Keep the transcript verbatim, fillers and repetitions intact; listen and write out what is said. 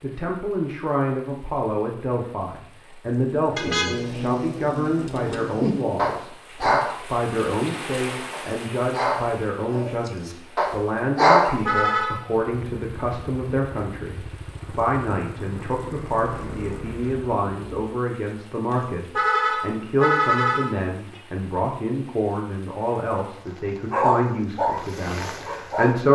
the temple and shrine of Apollo at Delphi, and the Delphians shall be governed by their own laws, taxed by their own state, and judged by their own judges, the land and the people according to the custom of their country, by night, and took the part of the Athenian lines over against the market, and killed some of the men, and brought in corn and all else that they could find useful to them, and so